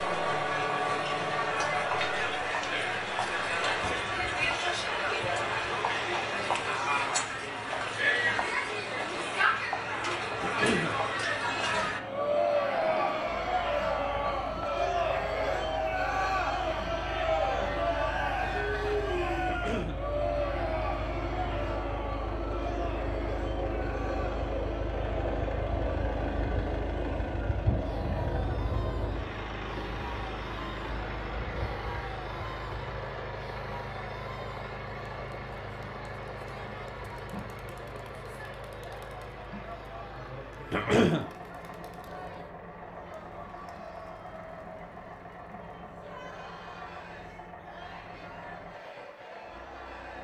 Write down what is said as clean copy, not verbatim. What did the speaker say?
(no speech)